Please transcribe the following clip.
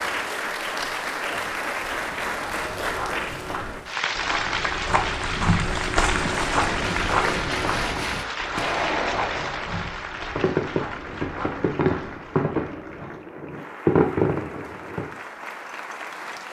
(no speech)